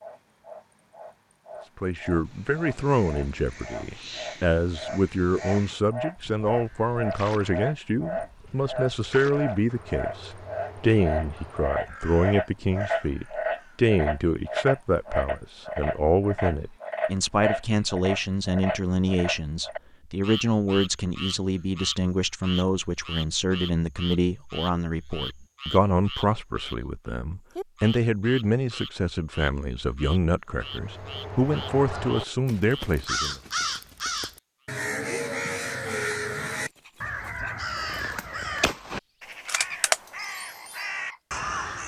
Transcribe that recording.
Place your very throne in jeopardy, as with your own subjects and all foreign powers against you, must necessarily be the case. Deign, he cried, throwing at the king's feet, deign to accept that palace and all within it. In spite of cancellations and interlineations, the original words can easily be distinguished from those which were inserted in the committee or on the report. Gone on prosperously with them, and they had reared many successive families of young nutcrackers who went forth to assume their places in